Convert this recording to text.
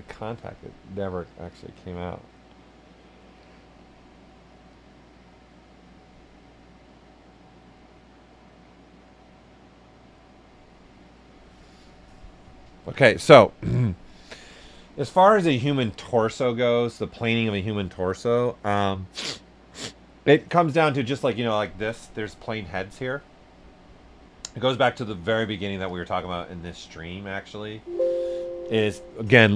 Contact, it never actually came out. Okay, so as far as a human torso goes, the planing of a human torso, it comes down to just like, you know, like this. There's plane heads here. It goes back to the very beginning that we were talking about in this stream, actually. Is, again,